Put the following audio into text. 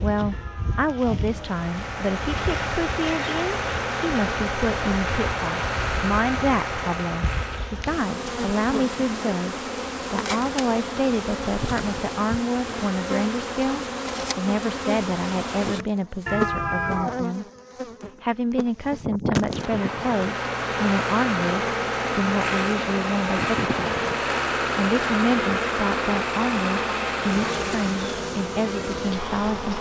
Well, I will this time, but if he kicks Cookie again, he must be put in the pitfall. Mind that, Pablo. Besides, allow me to observe, that although I stated that the apartments at Arnwood were on a grander scale, I never said that I had ever been a possessor of one of them. Having been accustomed to much better clothes, when at Arnwood, than what were usually worn by secretaries, and this amendment brought back Arnwood in each train, and as it became silent and